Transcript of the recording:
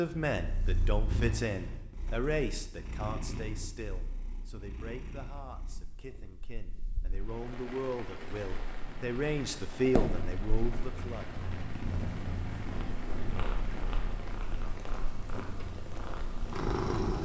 of men that don't fit in, a race that can't stay still, so they break the hearts of kith and kin, and they roam the world at will. They range the field and they rove the flood.